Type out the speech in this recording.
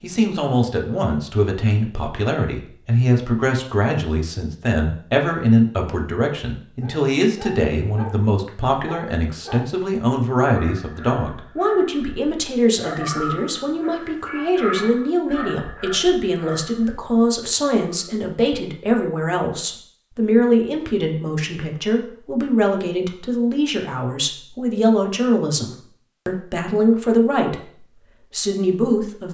He seems almost at once to have attained popularity, and he has progressed gradually since then, ever in an upward direction, until he is today one of the most popular and extensively owned varieties of the dog. Why would you be imitators of these leaders when you might be creators in a new medium? It should be enlisted in the cause of science and abated everywhere else. The merely impudent motion picture will be relegated to the leisure hours with yellow journalism, battling for the right. Sidney Booth of